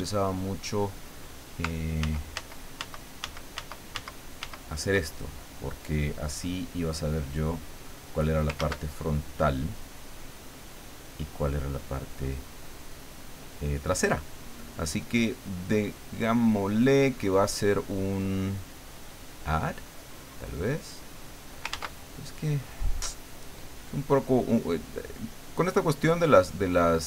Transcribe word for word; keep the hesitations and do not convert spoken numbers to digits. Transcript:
interesaba mucho eh, hacer esto, porque así iba a saber yo cuál era la parte frontal y cuál era la parte eh, trasera. Así que digámosle que va a ser un add, tal vez. Es que es un poco un, con esta cuestión de las de las